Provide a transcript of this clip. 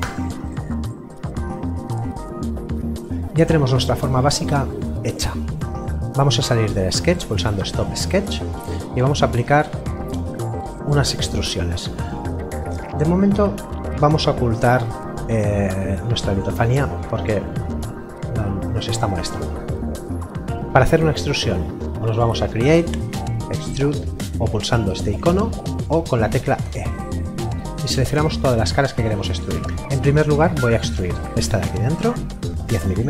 Ya tenemos nuestra forma básica hecha. Vamos a salir del Sketch pulsando Stop Sketch y vamos a aplicar unas extrusiones. De momento vamos a ocultar nuestra litofanía porque nos está molestando. Para hacer una extrusión nos vamos a Create, Extrude o pulsando este icono o con la tecla E y seleccionamos todas las caras que queremos extruir. En primer lugar voy a extruir esta de aquí dentro, 10 mm,